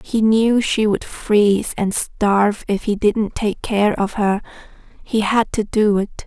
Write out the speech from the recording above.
He knew she would freeze and starve if he didn't take care of her. He had to do it.